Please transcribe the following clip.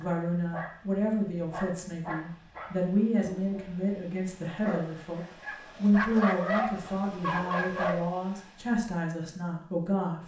Varuna, whatever the offense may be, then we as men commit against the heavenly folk, when through our want of thought we violate thy laws, chastise us not, O God,